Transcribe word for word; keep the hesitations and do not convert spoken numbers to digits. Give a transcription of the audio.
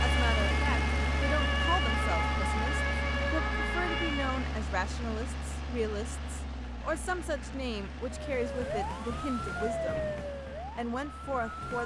As a matter of fact, they don't call themselves pessimists, but prefer to be known as rationalists, realists, or some such name which carries with it the hint of wisdom, and went forth for